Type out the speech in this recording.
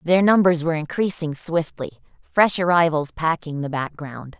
Their numbers were increasing swiftly, fresh arrivals packing the background.